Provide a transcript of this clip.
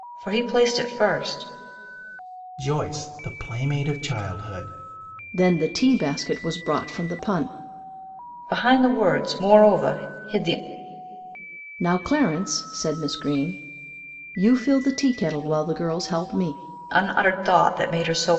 for he placed it first. Joyce, the playmate of childhood. Then the tea basket was brought from the punt. Behind the words, moreover, hid the... Now, Clarence, said Miss Green, you fill the tea kettle while the girls help me. Unuttered thought that made her so